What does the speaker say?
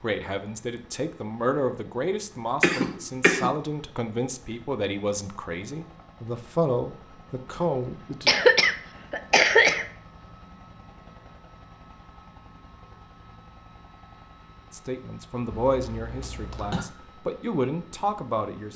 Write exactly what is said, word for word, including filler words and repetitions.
Great heavens, did it take the murder of the greatest Moslem since Saladin to convince people that he wasn't crazy? The funnel, the cone, the... T- statements from the boys in your history class, but you wouldn't talk about it yourself.